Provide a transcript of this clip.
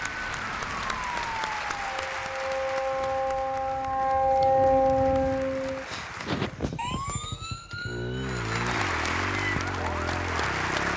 (no speech)